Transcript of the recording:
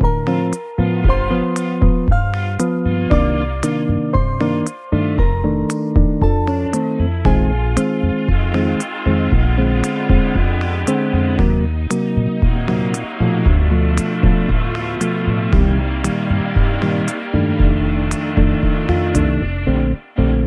(no speech)